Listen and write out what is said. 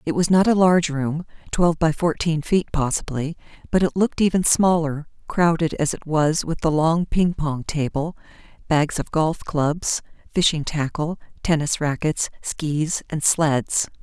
It was not a large room, 12 by 14 feet possibly, but it looked even smaller, crowded as it was with the long ping-pong table, bags of golf clubs, fishing tackle, tennis rackets, skis, and sleds.